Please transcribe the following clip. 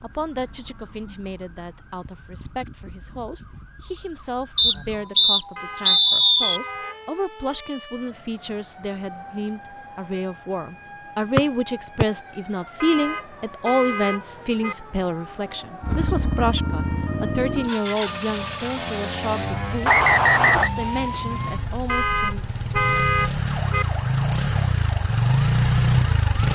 Upon that, Chichikov intimated that, out of respect for his host, he himself would bear the cost of the transfer of souls. Over Plushkin's wooden features there had gleamed a ray of warmth, a ray which expressed, if not feeling, at all events feeling's pale reflection. This was Proshka, a 13-year-old youngster who was shod with boots of such dimensions as almost to